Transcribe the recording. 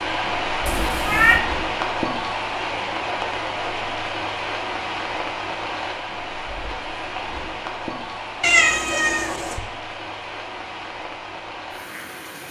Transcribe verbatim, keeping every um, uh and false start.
(no speech)